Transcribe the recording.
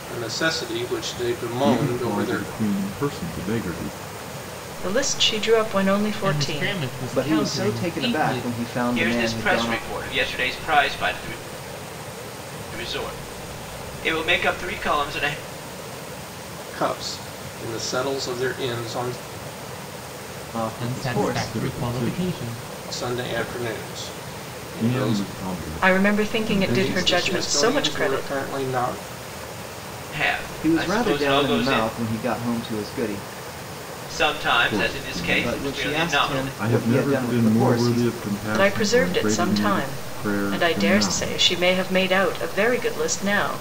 a necessity which they bemoaned over their The list she drew up went only 14. But he was so taken aback when he found the man. Here's this press report of yesterday's prize fight at the resort. It will make up 3 columns and a cups in the settles of their inns on unsatisfactory qualification Sunday afternoons. I remember thinking it did her judgment so much credit. Apparently not. He was rather down in the mouth when he got home to his goodie. Sometimes, as in this case, it's merely nominal. I have never been more worthy of compassion. But I preserved it some time, and I dare say she may have made out a very good list now.